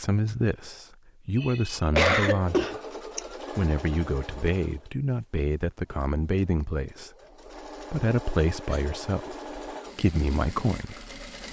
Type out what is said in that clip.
maxim is this: you are the son of the Raja. Whenever you go to bathe, do not bathe at the common bathing place, but at a place by yourself. Give me my coin.